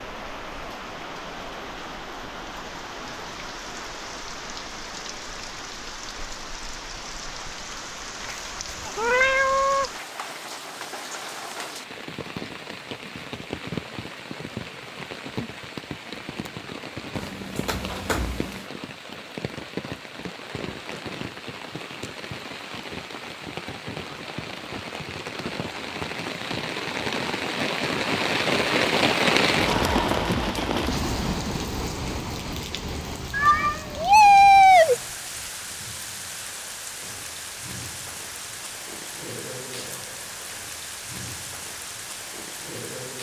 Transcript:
(no speech)